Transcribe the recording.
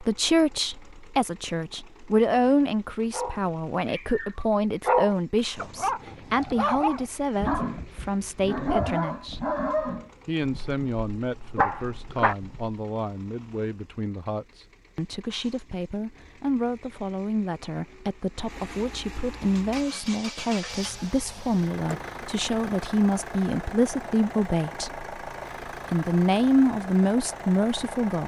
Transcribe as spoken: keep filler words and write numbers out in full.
The Church, as a church, would own increased power when it could appoint its own bishops and be wholly dissevered from state patronage. He and Semyon met for the first time on the line midway between the huts. And took a sheet of paper and wrote the following letter, at the top of which he put in very small characters this formula to show that he must be implicitly obeyed. In the name of the most merciful God.